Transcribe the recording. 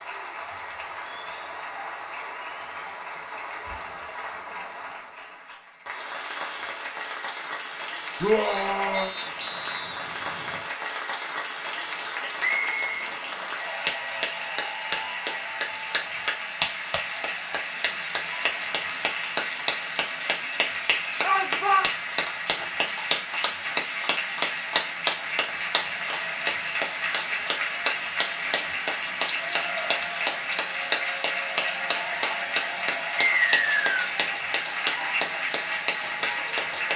Whoa!